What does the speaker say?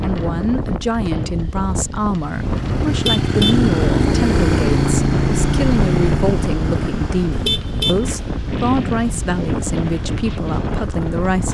and one, a giant in brass armor, much like the Neo of Temple Gates, is killing a revolting-looking demon. Those broad rice valleys in which people are puddling the rice